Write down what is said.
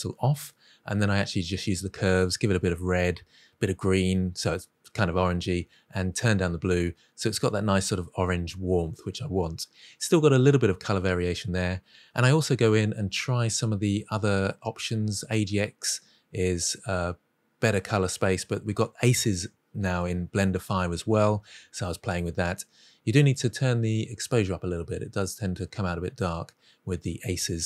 till off. And then I actually just use the curves, give it a bit of red, bit of green, so it's kind of orangey, and turn down the blue. So it's got that nice sort of orange warmth, which I want. Still got a little bit of color variation there. And I also go in and try some of the other options. AGX is better color space, but we've got ACES now in Blender 5 as well. So I was playing with that. You do need to turn the exposure up a little bit. It does tend to come out a bit dark with the ACES.